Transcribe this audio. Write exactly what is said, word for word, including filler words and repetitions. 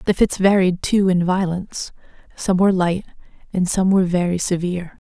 The fits varied too in violence. Some were light, and some were very severe.